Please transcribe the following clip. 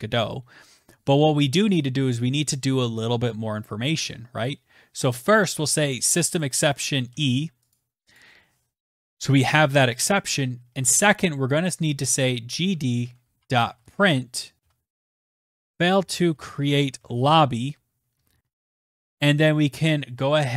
Godot. But what we do need to do is we need to do a little bit more information, right? So first we'll say system exception E. So we have that exception. And second, we're going to need to say gd.print failed to create lobby. And then we can go ahead